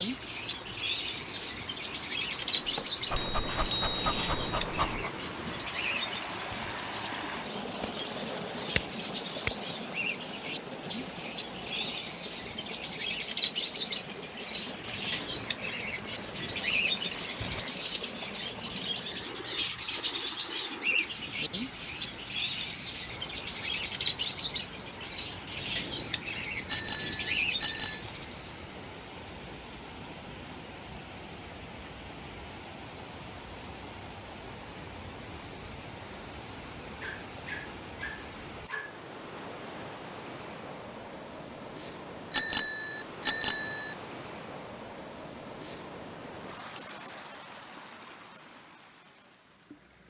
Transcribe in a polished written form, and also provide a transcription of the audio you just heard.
(no speech)